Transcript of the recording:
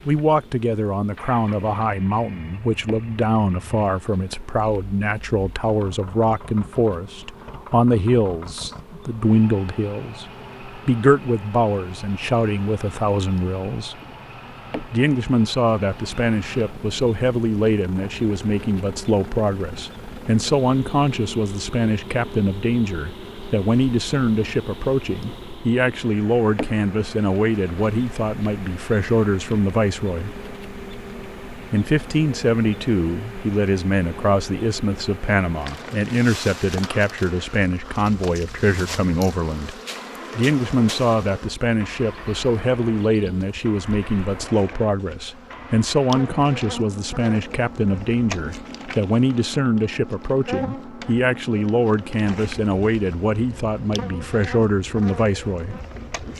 We walked together on the crown of a high mountain, which looked down afar from its proud natural towers of rock and forest, on the hills, the dwindled hills, begirt with bowers and shouting with 1,000 rills. The Englishman saw that the Spanish ship was so heavily laden that she was making but slow progress, and so unconscious was the Spanish captain of danger that when he discerned a ship approaching, he actually lowered canvas and awaited what he thought might be fresh orders from the Viceroy. In 1572, he led his men across the Isthmus of Panama and intercepted and captured a Spanish convoy of treasure coming overland. The Englishman saw that the Spanish ship was so heavily laden that she was making but slow progress, and so unconscious was the Spanish captain of danger that when he discerned a ship approaching, he actually lowered canvas and awaited what he thought might be fresh orders from the Viceroy.